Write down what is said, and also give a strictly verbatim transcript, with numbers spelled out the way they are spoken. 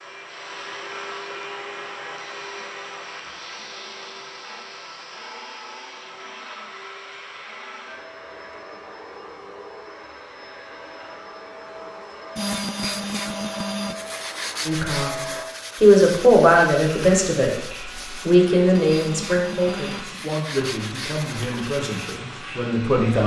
He was a poor bargain at the best of it, weak in the knees, spring-walking. Wanted to come to him presently when the twenty thousand